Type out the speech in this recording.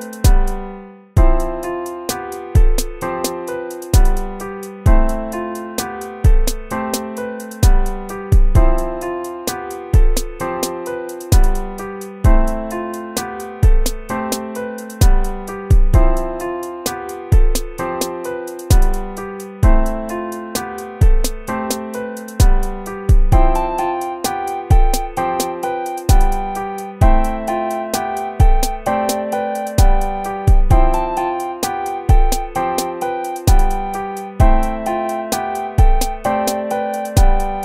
(no speech)